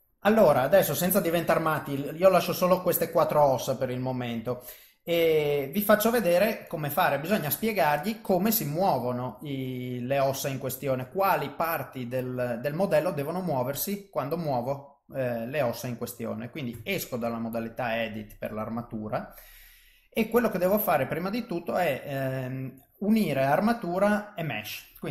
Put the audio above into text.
Allora, adesso senza diventare matti, io lascio solo queste 4 ossa per il momento e vi faccio vedere come fare. Bisogna spiegargli come si muovono le ossa in questione, quali parti del modello devono muoversi quando muovo le ossa in questione. Quindi esco dalla modalità Edit per l'armatura e quello che devo fare prima di tutto è unire armatura e mesh.